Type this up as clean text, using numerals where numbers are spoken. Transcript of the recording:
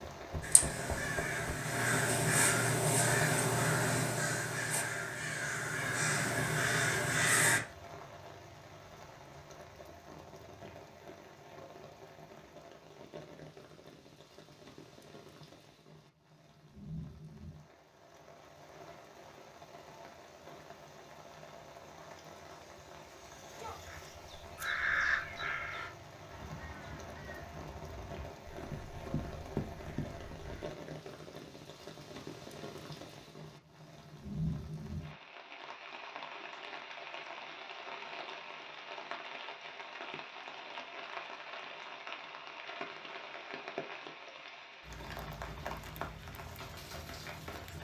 (no speech)